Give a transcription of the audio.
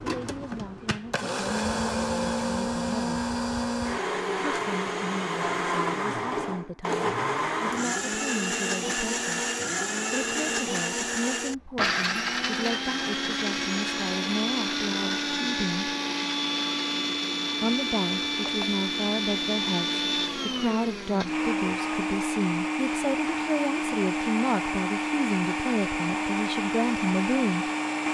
On the bank, which was now far above their heads, a crowd of dark figures could be seen. He excited the curiosity of King Mark by refusing to play upon it till he should grant him a boon.